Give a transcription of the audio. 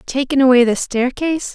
Taking away the staircase?